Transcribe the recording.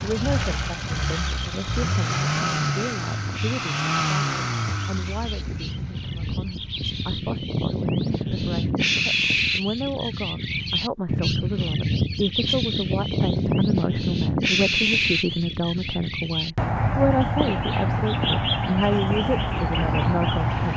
There is no such factor in adventure unless good sometimes be allowed activities and why retribution has come upon him. I spotted the bottle in the preparation of the text, and when they were all gone, I helped myself to a little of it. The official was a white-faced, unemotional man who went through his duties in a dull, mechanical way. The word I say is the absolute truth, and how you use it is a matter of no consequence.